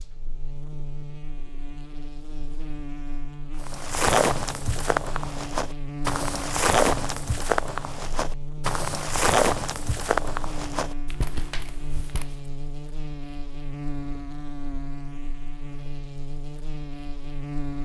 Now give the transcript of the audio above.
(no speech)